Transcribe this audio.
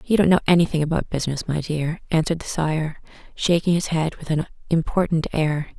"You don't know anything about business, my dear," answered the sire, shaking his head with an important air.